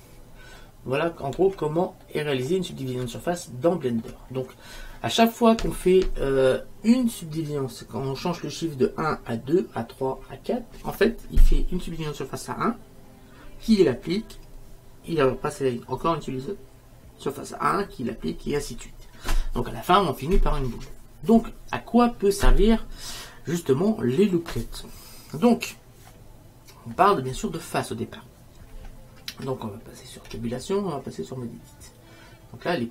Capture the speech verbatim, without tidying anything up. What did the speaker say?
Voilà en gros comment est réalisée une subdivision de surface dans Blender. Donc à chaque fois qu'on fait euh, une subdivision, quand on change le chiffre de un à deux, à trois, à quatre, en fait il fait une subdivision de surface à un, qui l'applique, il passe encore une subdivision de surface à un, qui l'applique, et ainsi de suite. Donc à la fin on finit par une boule. Donc à quoi peut servir justement les loupettes? Donc on parle bien sûr de face au départ. Donc on va passer sur tabulation, on va passer sur modélite. Donc là les